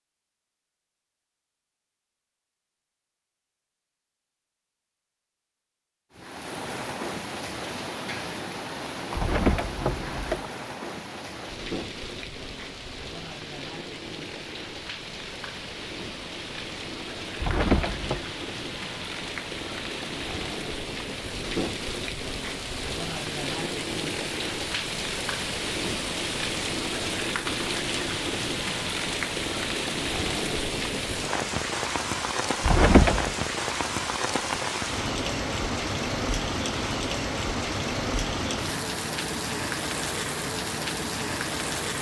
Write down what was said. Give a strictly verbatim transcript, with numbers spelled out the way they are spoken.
(no speech)